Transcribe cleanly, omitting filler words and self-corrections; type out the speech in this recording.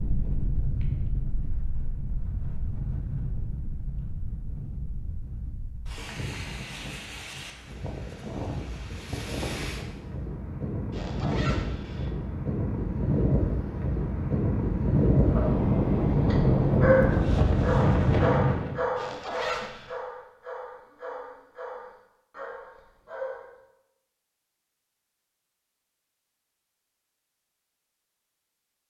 (no speech)